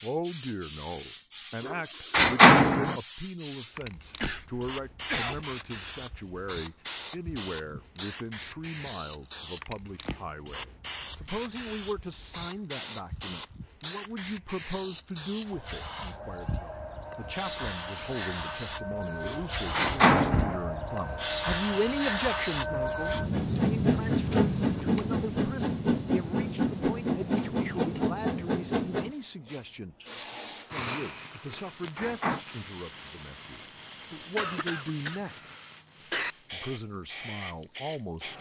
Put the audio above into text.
Oh dear, no. An act which is a penal offense to erect commemorative statuary anywhere within 3 miles of a public highway. Supposing we were to sign that document, what would you propose to do with it? Inquired Tom. The chaplain was holding the testimonial loosely between his finger and thumb. Have you any objections, Michael, to being transferred to another prison? We have reached the point at which we shall be glad to receive any suggestion from you. The suffragettes, interrupted the nephew. What do they do next? The prisoner's smile almost